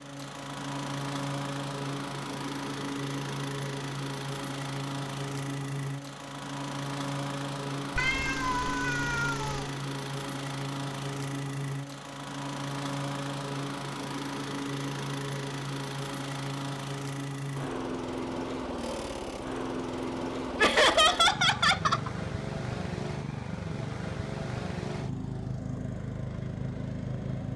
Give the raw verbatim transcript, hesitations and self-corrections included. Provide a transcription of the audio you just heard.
(no speech)